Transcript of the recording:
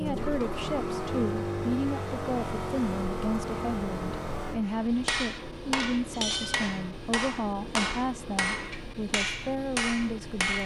He had heard of ships, too, beating up the Gulf of Finland against a headwind, and having a ship even south astern, overhaul, and pass them with as fair a wind as could blow.